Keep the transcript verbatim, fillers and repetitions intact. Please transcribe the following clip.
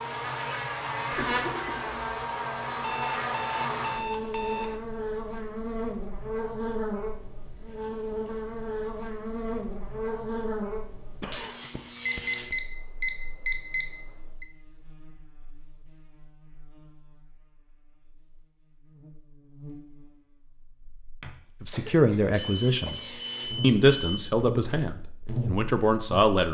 Of securing their acquisitions. Team Distance held up his hand, and Winterbourne saw a letter